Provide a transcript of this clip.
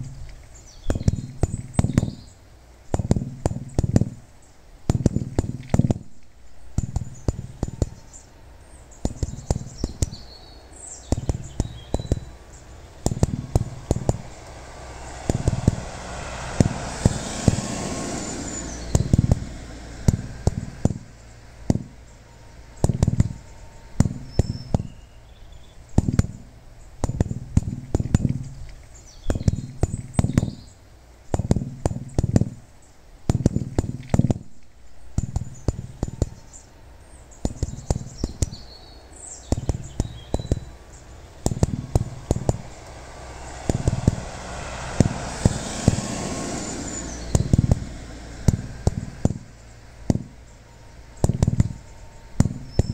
(no speech)